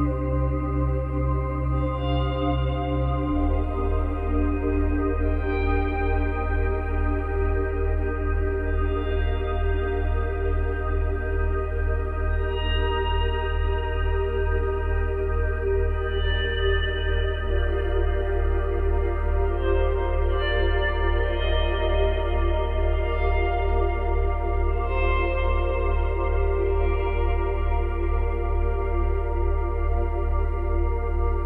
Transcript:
(no speech)